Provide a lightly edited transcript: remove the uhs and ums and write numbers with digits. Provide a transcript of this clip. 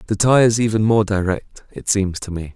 The tie is even more direct, it seems to me.